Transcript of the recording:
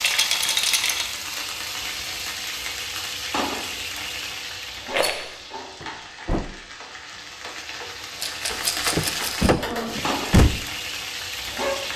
(no speech)